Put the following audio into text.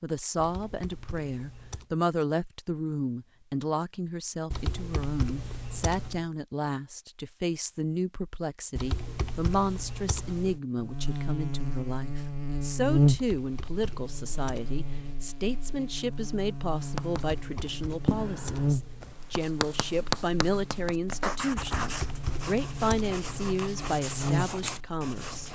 With a sob and a prayer the mother left the room, and locking herself into her own, sat down at last to face the new perplexity, the monstrous enigma which had come into her life. So, too, in political society, statesmanship is made possible by traditional policies, generalship by military institutions, great financiers by established commerce.